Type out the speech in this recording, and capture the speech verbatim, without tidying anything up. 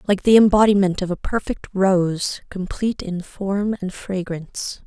like the embodiment of a perfect rose, complete in form and fragrance.